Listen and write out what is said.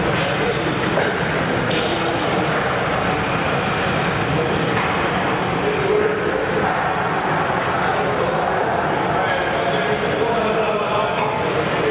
(no speech)